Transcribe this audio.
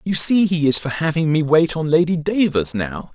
You see he is for having me wait on Lady Davers now.